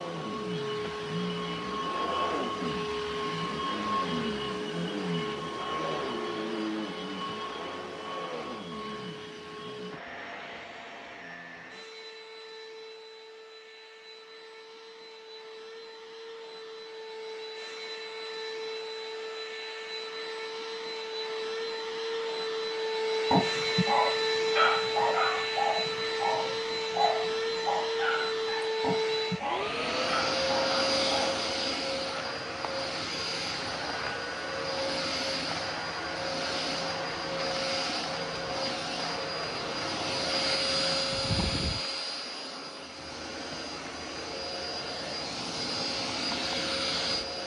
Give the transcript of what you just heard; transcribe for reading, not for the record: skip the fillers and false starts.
(no speech)